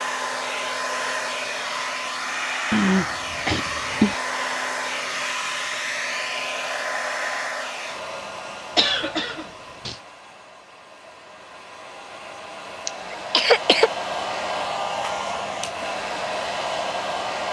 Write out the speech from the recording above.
(no speech)